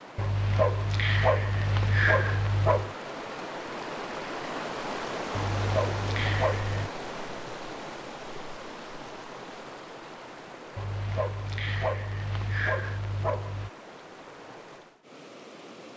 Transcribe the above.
(no speech)